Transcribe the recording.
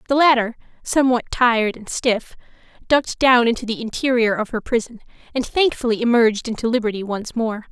The latter, somewhat tired and stiff, ducked down into the interior of her prison, and thankfully emerged into liberty once more.